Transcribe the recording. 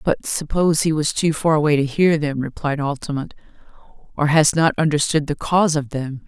"But suppose he was too far away to hear them," replied Altamont, "or has not understood the cause of them?"